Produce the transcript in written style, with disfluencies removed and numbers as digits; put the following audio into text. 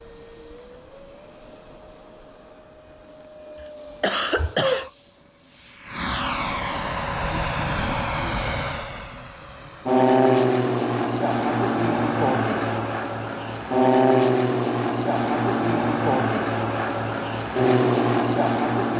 (no speech)